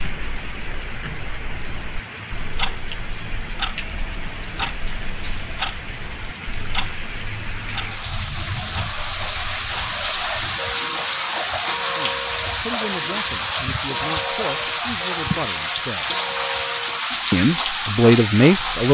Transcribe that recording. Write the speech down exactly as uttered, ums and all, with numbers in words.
Put it in the dressing, and if you have not pork, use little butter instead. A blade of mace, a little